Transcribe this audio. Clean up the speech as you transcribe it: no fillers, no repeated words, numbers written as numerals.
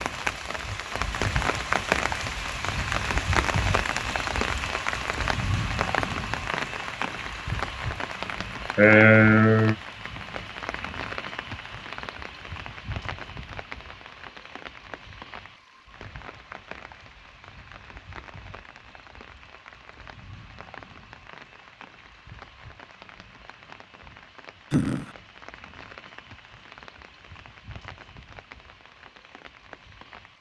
(no speech)